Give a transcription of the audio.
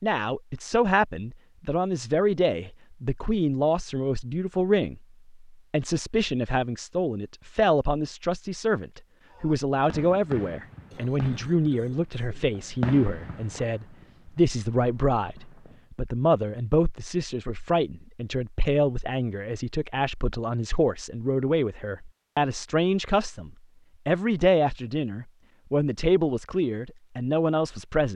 Now it so happened that on this very day the Queen lost her most beautiful ring, and suspicion of having stolen it fell upon this trusty servant, who was allowed to go everywhere. And when he drew near and looked at her face, he knew her, and said, "This is the right bride." But the mother and both the sisters were frightened, and turned pale with anger as he took Ashputtel on his horse and rode away with her. Had a strange custom. Every day after dinner, when the table was cleared and no one else was present,